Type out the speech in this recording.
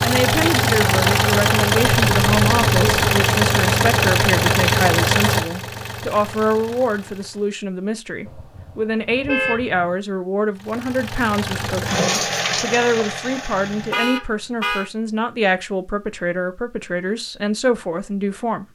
I may append to your verdict a recommendation to the Home Office, which Mr. Inspector appeared to think highly sensible, to offer a reward for the solution of the mystery. Within 8 and 40 hours, a reward of £100 was proclaimed, together with a free pardon to any person or persons not the actual perpetrator or perpetrators, and so forth in due form.